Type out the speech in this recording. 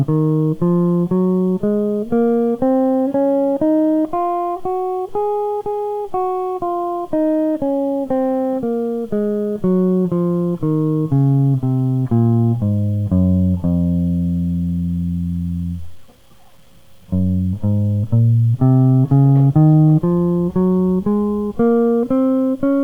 (no speech)